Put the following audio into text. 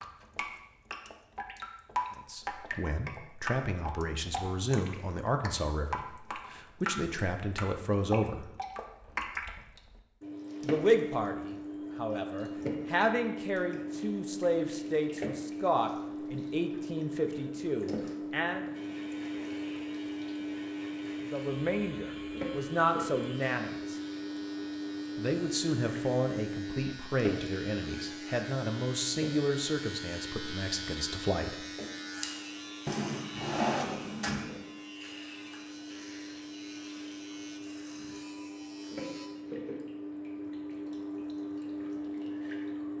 That's when trapping operations were resumed on the Arkansas River, which they trapped until it froze over. The Whig Party, however, having carried 2 slave states from Scott in 1852, and the remainder was not so unanimous. They would soon have fallen a complete prey to their enemies, had not a most singular circumstance put the Mexicans to flight.